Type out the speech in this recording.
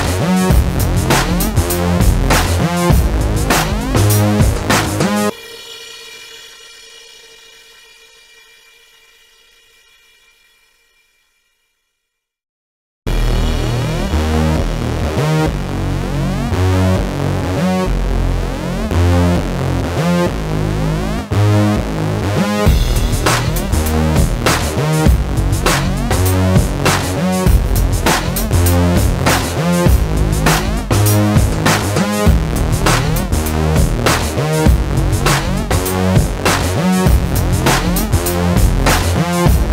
(no speech)